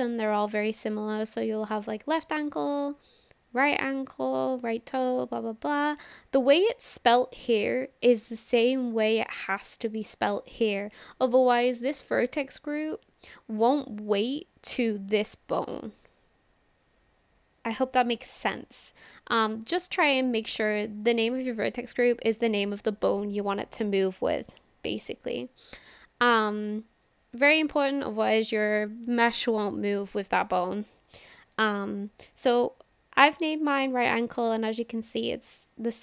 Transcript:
and they're all very similar. So you'll have like left ankle, right toe, blah, blah, blah. The way it's spelt here is the same way it has to be spelt here. Otherwise, this vertex group won't weight to this bone. I hope that makes sense. Just try and make sure the name of your vertex group is the name of the bone you want it to move with, basically. Very important, otherwise your mesh won't move with that bone. So I've named mine right ankle, and as you can see, it's the